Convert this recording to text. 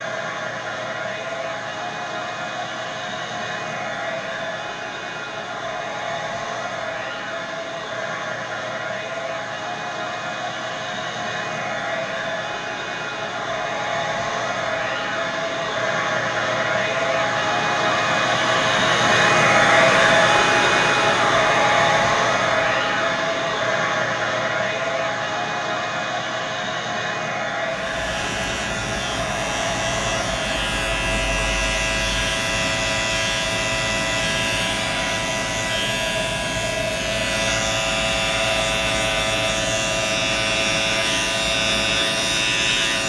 (no speech)